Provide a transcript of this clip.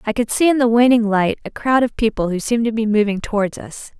I could see in the waning light a crowd of people who seemed to be moving towards us.